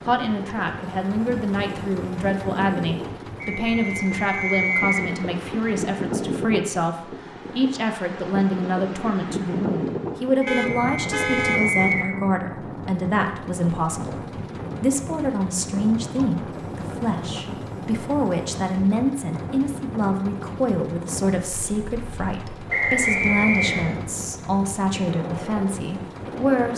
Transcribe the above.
Caught in a trap, it had lingered the night through in dreadful agony. The pain of its entrapped limb causing it to make furious efforts to free itself, each effort but lending another torment to the wound. He would have been obliged to speak to Cosette or Garter, and that was impossible. This bordered on a strange theme, the flesh, before which that immense and innocent love recoiled with a sort of sacred fright. Grace's blandishments, all saturated with fancy, were,